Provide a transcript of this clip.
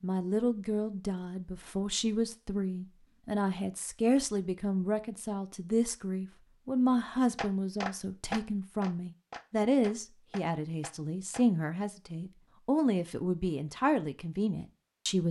My little girl died before she was 3, and I had scarcely become reconciled to this grief when my husband was also taken from me. That is," he added hastily, seeing her hesitate, "only if it would be entirely convenient." She was